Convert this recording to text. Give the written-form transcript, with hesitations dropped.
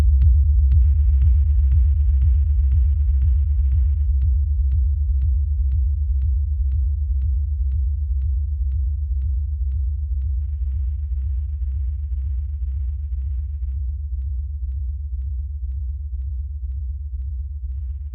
(no speech)